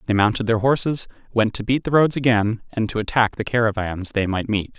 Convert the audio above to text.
They mounted their horses, went to beat the roads again, and to attack the caravans they might meet.